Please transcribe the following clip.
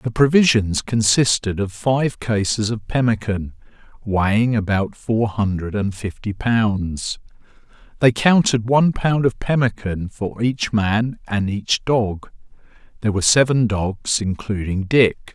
The provisions consisted of 5 cases of pemmican, weighing about 450 pounds. They counted 1 pound of pemmican for each man and each dog. There were 7 dogs, including Dick.